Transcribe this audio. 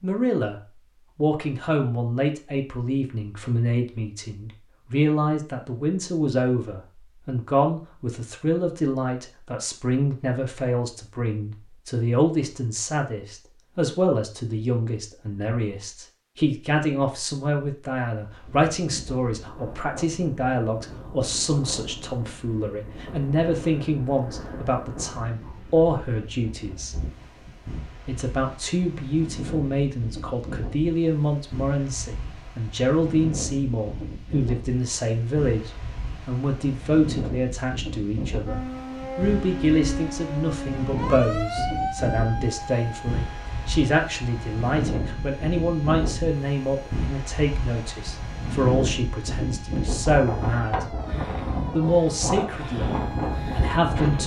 Marilla, walking home one late April evening from an aid meeting, realized that the winter was over and gone with the thrill of delight that spring never fails to bring to the oldest and saddest, as well as to the youngest and merriest. He's gadding off somewhere with Diana, writing stories or practicing dialogues or some such tomfoolery, and never thinking once about the time or her duties. It's about two beautiful maidens called Cordelia Montmorency and Geraldine Seymour, who lived in the same village and were devotedly attached to each other. Ruby Gillis thinks of nothing but beaux, said Anne disdainfully. She's actually delighted when anyone writes her name up in a take notice, for all she pretends to be so mad. The more sacredly, and have them